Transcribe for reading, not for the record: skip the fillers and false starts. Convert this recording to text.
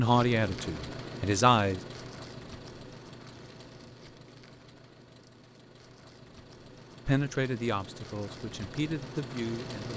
haughty attitude, and his eyes penetrated the obstacles which impeded the view and